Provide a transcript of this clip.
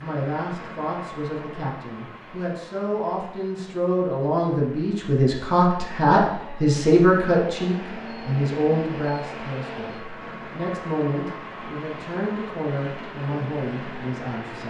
My last thoughts was of the captain, who had so often strode along the beach with his cocked hat, his saber-cut cheek, and his old brass telescope. Next moment, we had turned the corner, and my home was out of sight.